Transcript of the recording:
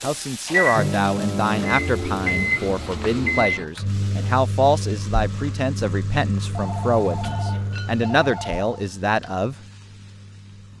How sincere art thou in thine afterpine for forbidden pleasures, and how false is thy pretense of repentance from frowardness. And another tale is that of